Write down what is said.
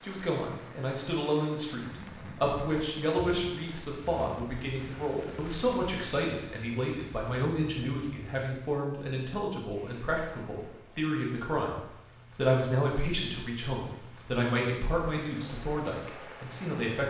She was gone, and I stood alone in the street, up which yellowish wreaths of fog were beginning to roll. I was so much excited and elated by my own ingenuity in having formed an intelligible and practicable theory of the crime, that I was now impatient to reach home, that I might impart my news to Thorndyke and see how they affected him.